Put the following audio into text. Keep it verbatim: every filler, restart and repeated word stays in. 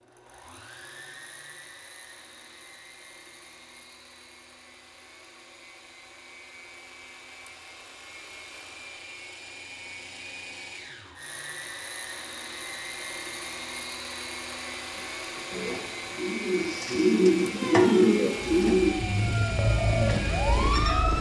(no speech)